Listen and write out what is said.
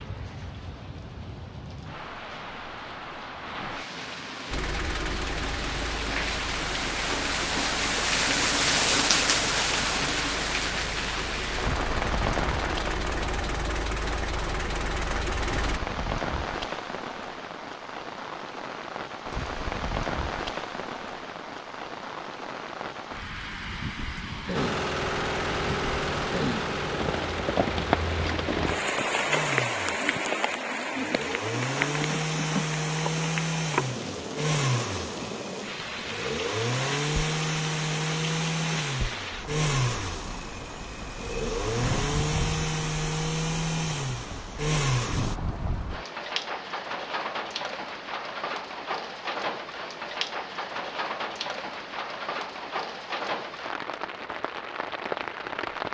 (no speech)